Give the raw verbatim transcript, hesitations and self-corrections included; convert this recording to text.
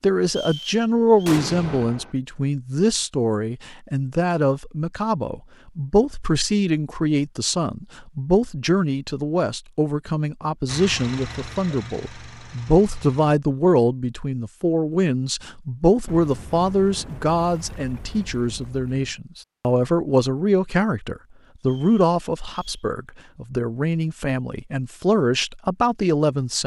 There is a general resemblance between this story and that of Makabo. Both precede and create the sun. Both journey to the west, overcoming opposition with the thunderbolt. Both divide the world between the four winds. Both were the fathers, gods, and teachers of their nations. However, was a real character, the Rudolf of Habsburg, of their reigning family, and flourished about the eleventh century.